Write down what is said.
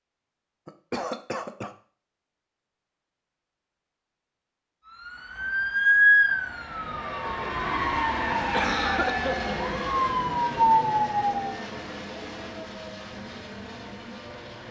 (no speech)